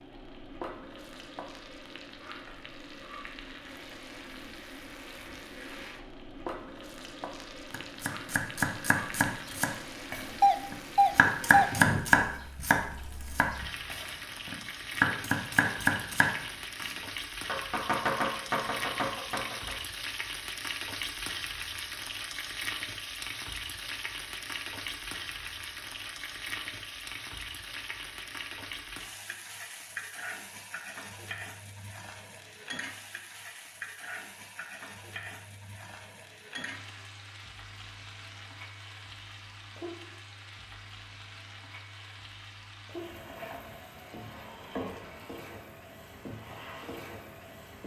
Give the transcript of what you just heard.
(no speech)